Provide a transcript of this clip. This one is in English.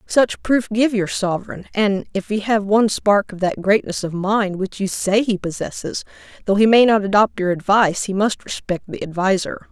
Such proof give your sovereign, and if he have one spark of that greatness of mind which you say he possesses, though he may not adopt your advice, he must respect the adviser.